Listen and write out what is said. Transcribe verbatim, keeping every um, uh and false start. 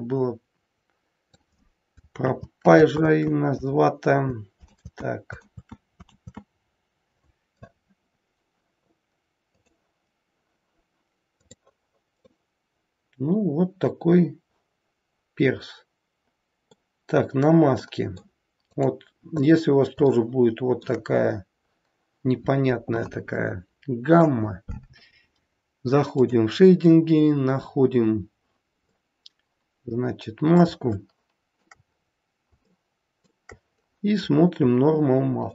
було пропайжері назвати. Так. Ну, вот такой перс. Так, на маске. Вот, если у вас тоже будет вот такая непонятная такая гамма, заходим в шейдинги, находим, значит, маску и смотрим Normal Mask.